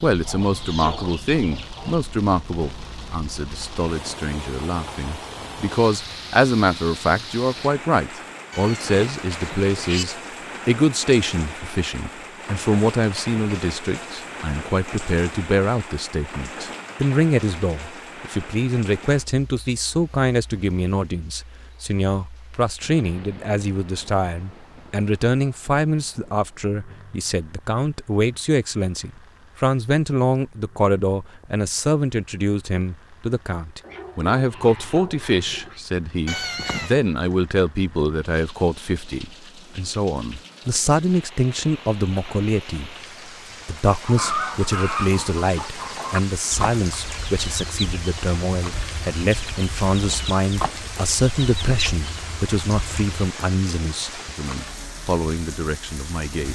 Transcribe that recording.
"Well, it's a most remarkable thing, most remarkable," answered the stolid stranger, laughing, "because, as a matter of fact, you are quite right. All it says is the place is a good station for fishing, and from what I have seen of the district, I am quite prepared to bear out this statement." "Then ring at his door, if you please, and request him to be so kind as to give me an audience." Signor Pastrini did as he was desired, and returning 5 minutes after, he said, "The Count awaits your Excellency." Franz went along the corridor, and a servant introduced him to the Count. "When I have caught 40 fish," said he, "then I will tell people that I have caught 50, and so on." The sudden extinction of the Moccolieti, the darkness which had replaced the light, and the silence which had succeeded the turmoil had left in Franz's mind a certain depression which was not free from uneasiness. Following the direction of my gaze,